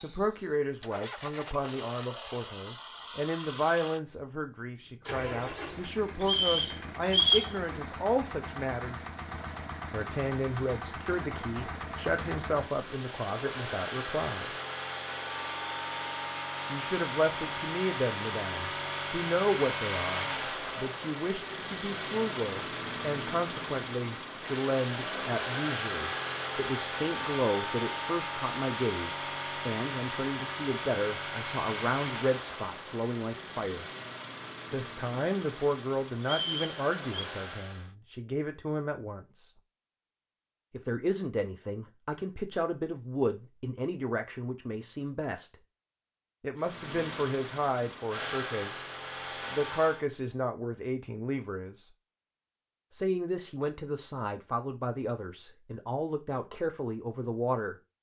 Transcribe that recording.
The procurator's wife hung upon the arm of Porthos, and in the violence of her grief she cried out, "Monsieur Porthos, I am ignorant of all such matters." D'Artagnan, who had secured the key, shut himself up in the closet without reply. "You should have left it to me then, madame, who know what they are, but you wished to be frugal, and consequently to lend at usury." It was faint glow that at first caught my gaze, and on turning to see it better, I saw a round red spot glowing like fire. This time the poor girl did not even argue with D'Artagnan. She gave it to him at once. "If there isn't anything, I can pitch out a bit of wood in any direction which may seem best." "It must have been for his hide, for certes. The carcass is not worth 18 livres. Saying this, he went to the side, followed by the others, and all looked out carefully over the water.